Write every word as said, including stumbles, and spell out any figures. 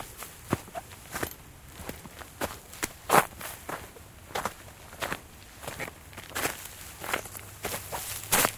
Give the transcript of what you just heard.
(no speech)